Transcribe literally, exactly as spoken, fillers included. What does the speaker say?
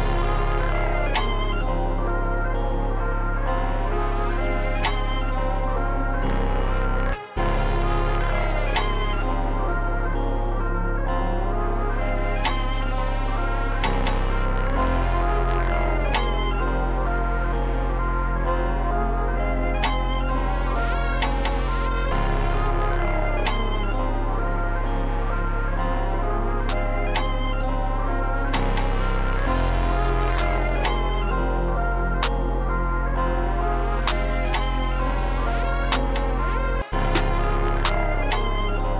(no speech)